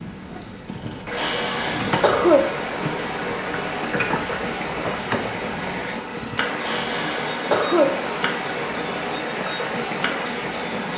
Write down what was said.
(no speech)